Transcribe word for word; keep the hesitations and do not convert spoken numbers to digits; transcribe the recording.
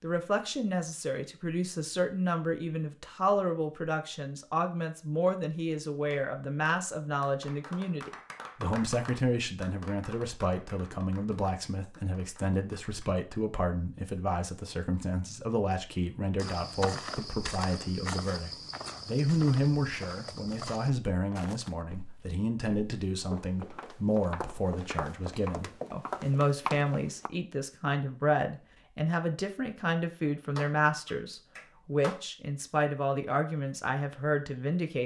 The reflection necessary to produce a certain number even of tolerable productions augments more than he is aware of the mass of knowledge in the community. The Home Secretary should then have granted a respite till the coming of the blacksmith, and have extended this respite to a pardon if advised that the circumstances of the latchkey render doubtful the propriety of the verdict. They who knew him were sure, when they saw his bearing on this morning, that he intended to do something more before the charge was given. In most families eat this kind of bread, and have a different kind of food from their masters, which, in spite of all the arguments I have heard to vindicate